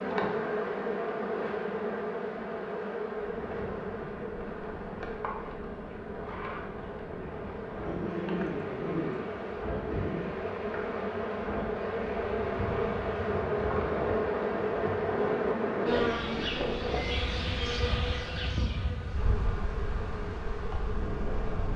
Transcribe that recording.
(no speech)